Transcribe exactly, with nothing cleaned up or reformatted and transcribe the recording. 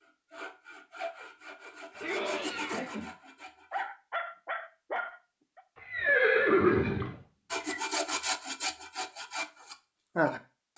Ah,